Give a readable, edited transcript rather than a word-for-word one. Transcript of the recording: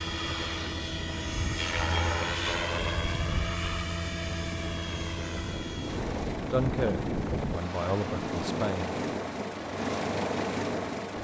Dunkirk, won by Oliver from Spain.